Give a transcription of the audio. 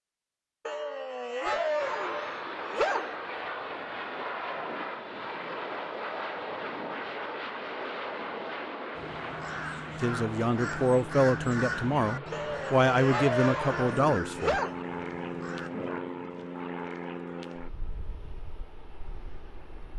Of yonder poor old fellow turned up tomorrow, why, I would give them a couple of dollars for it.